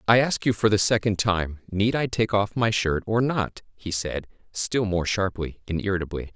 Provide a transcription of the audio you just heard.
"I ask you for the second time, need I take off my shirt or not?" he said, still more sharply and irritably.